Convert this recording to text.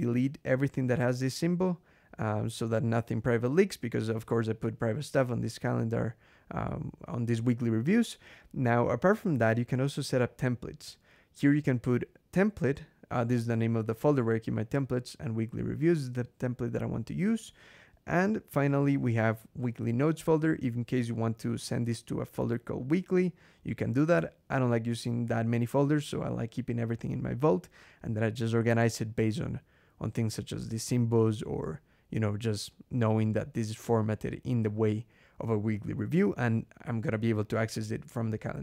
delete everything that has this symbol so that nothing private leaks, because of course I put private stuff on this calendar, on these weekly reviews. Now, apart from that, you can also set up templates. Here you can put template. This is the name of the folder where I keep my templates, and weekly reviews is the template that I want to use. And finally, we have weekly notes folder. If in case you want to send this to a folder called weekly, you can do that. I don't like using that many folders, so I like keeping everything in my vault, and then I just organize it based on things such as the symbols, or, you know, just knowing that this is formatted in the way of a weekly review, and I'm going to be able to access it from the calendar.